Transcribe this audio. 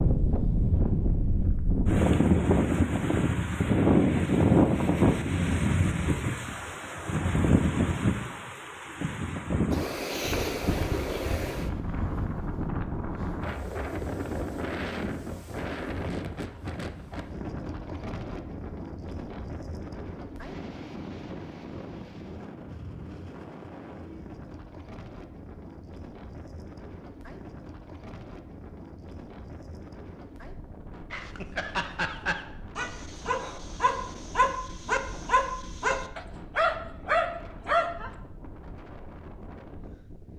(no speech)